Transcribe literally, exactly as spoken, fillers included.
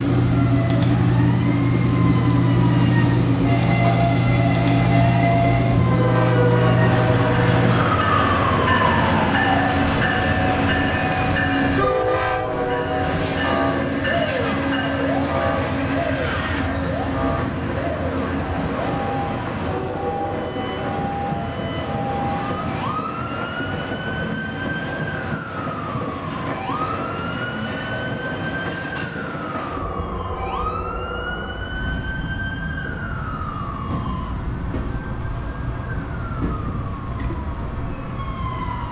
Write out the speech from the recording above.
(no speech)